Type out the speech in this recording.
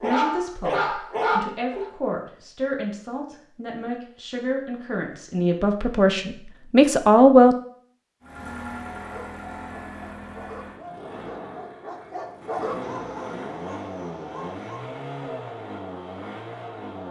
Using this pulp, into every quart, stir in salt, nutmeg, sugar, and currants in the above proportion. Mix all well.